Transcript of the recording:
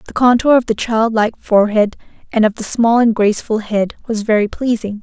The contour of the childlike forehead and of the small and graceful head was very pleasing.